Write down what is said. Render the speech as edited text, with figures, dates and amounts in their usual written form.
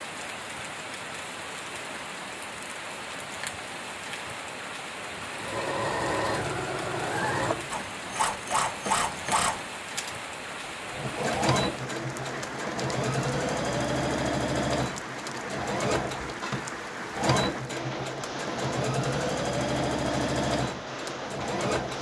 (no speech)